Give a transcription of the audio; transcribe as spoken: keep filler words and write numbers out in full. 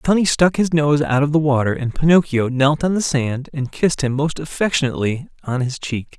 Tunney stuck his nose out of the water, and Pinocchio knelt on the sand and kissed him most affectionately on his cheek.